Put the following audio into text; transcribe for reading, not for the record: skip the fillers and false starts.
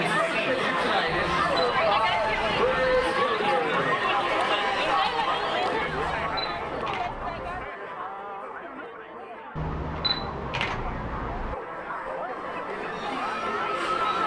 (no speech)